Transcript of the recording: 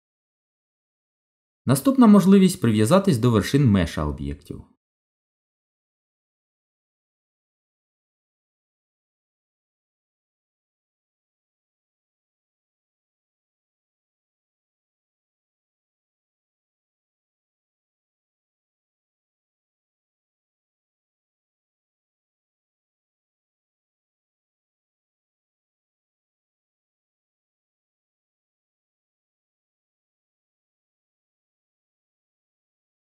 Наступна можливість прив'язатись до вершин меша об'єктів.